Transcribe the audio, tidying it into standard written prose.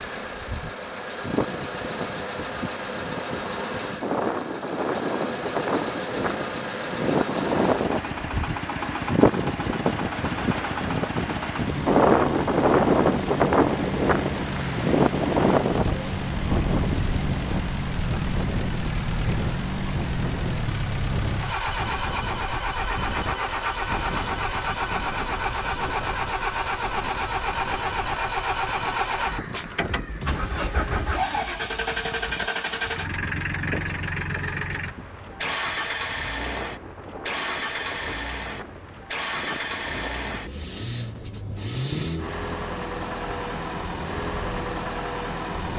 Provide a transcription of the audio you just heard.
(no speech)